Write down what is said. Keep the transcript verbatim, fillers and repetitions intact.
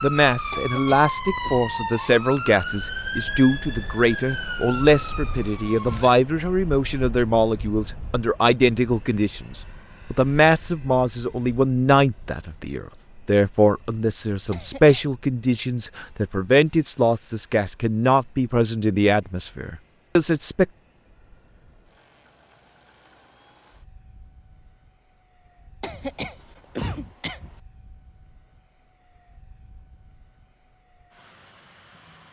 The mass and elastic force of the several gases is due to the greater or less rapidity of the vibratory motion of their molecules under identical conditions. But the mass of Mars is only one-ninth that of the Earth. Therefore, unless there are some special conditions that prevent its loss, this gas cannot be present in the atmosphere. Because its spec